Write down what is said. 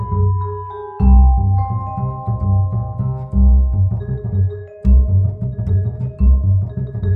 (no speech)